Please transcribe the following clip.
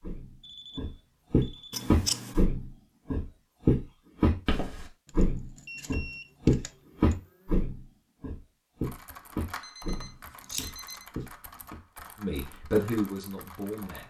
But who was not born there.